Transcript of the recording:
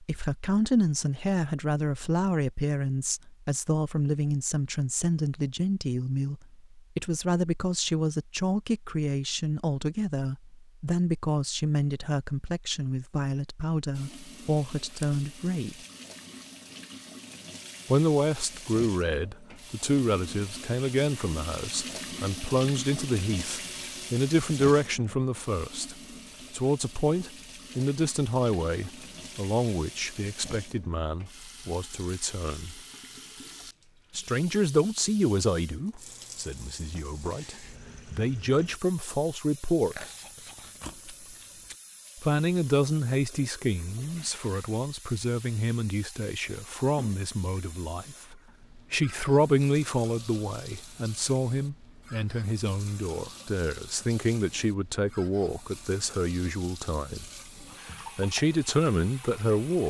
If her countenance and hair had rather a flowery appearance, as though from living in some transcendently genteel mill, it was rather because she was a chalky creation altogether, than because she mended her complexion with violet powder, or had turned grey. When the west grew red, the two relatives came again from the house, and plunged into the heath, in a different direction from the first, towards a point in the distant highway, along which the expected man was to return. "Strangers don't see you as I do," said Mrs. Yeobright. "They judge from false report." Planning a dozen hasty schemes for at once preserving him and Eustacia from this mode of life, she throbbingly followed the way, and saw him enter his own door, thinking that she would take a walk at this her usual time. And she determined that her walk